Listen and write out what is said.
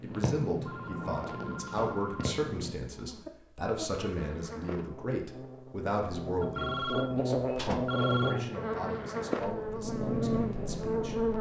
It resembled, he thought, in its outward circumstances, that of such a man as Leo the Great, without his worldly importance, pomp, adoration of gods, as all of Thessalonians' speech.